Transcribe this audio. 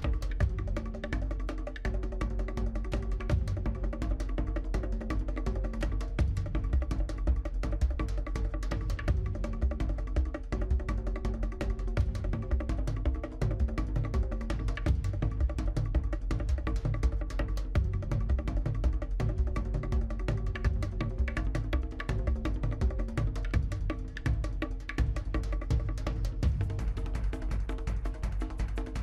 (no speech)